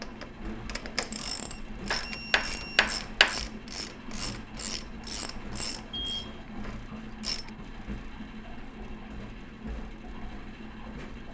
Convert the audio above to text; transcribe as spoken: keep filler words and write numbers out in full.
(no speech)